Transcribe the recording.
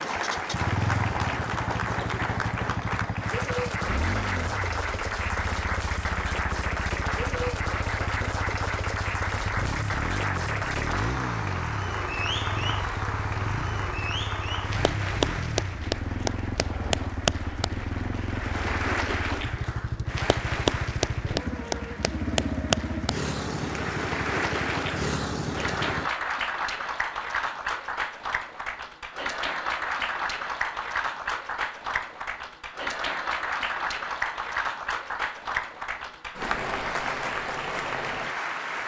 (no speech)